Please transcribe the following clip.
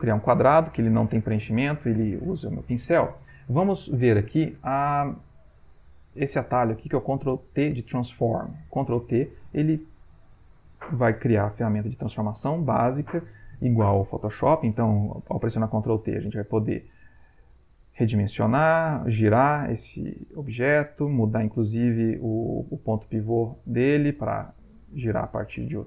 criar um quadrado que ele não tem preenchimento, ele usa o meu pincel. Vamos ver aqui esse atalho aqui, que é o Ctrl T de Transform. Ctrl T, ele vai criar a ferramenta de transformação básica, igual ao Photoshop. Então, ao pressionar Ctrl T, a gente vai poder redimensionar, girar esse objeto, mudar inclusive o ponto pivô dele para girar a partir de